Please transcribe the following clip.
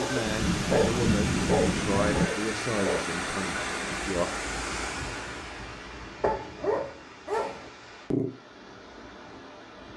man or woman drive the silencing block.